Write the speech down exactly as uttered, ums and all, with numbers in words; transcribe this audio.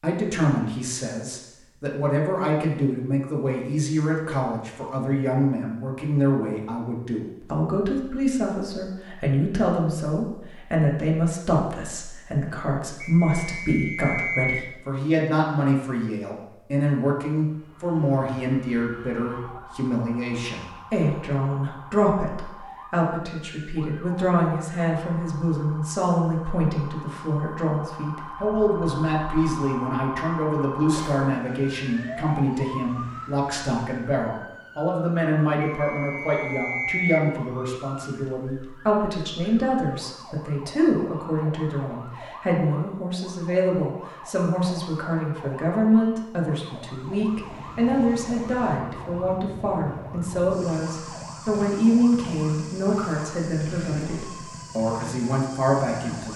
I determined, he says, that whatever I could do to make the way easier at college for other young men working their way, I would do. I'll go to the police officer, and you tell them so, and that they must stop this, and the carts must be got ready. For he had not money for Yale, and in working for more he endured bitter humiliation. Eh, John, drop it, Alpatich repeated, withdrawing his hand from his bosom and solemnly pointing to the floor at John's feet. How old was Matt Beasley when I turned over the Blue Star Navigation Company to him, lock, stock, and barrel? All of the men in my department are quite young, too young for the responsibility. Alpatich named others, but they too, according to John, had no horses available. Some horses were carting for the government, others were too weak, and others had died for want of fodder, and so it was. For when evening came, no carts had been provided. Or, as he went far back into